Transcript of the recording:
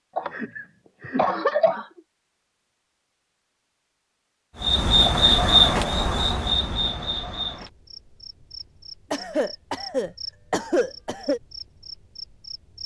(no speech)